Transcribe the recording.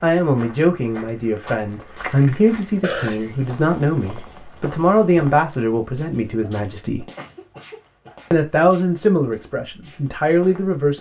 "I am only joking, my dear friend. I am here to see the king, who does not know me. But tomorrow the ambassador will present me to his majesty." And 1,000 similar expressions, entirely the reverse